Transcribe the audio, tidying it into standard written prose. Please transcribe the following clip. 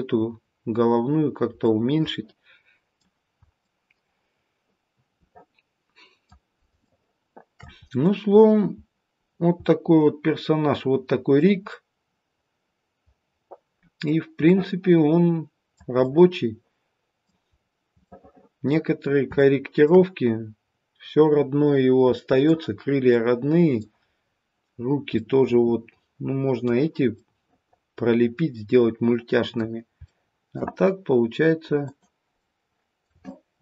эту головную как-то уменьшить. Ну, словом, вот такой вот персонаж, вот такой Рик. И в принципе он рабочий. Некоторые корректировки, все родное его остается, крылья родные, руки тоже вот, ну, можно эти пролепить, сделать мультяшными. А так получается